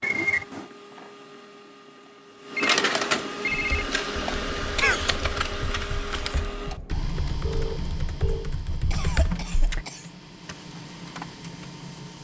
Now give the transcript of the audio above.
(no speech)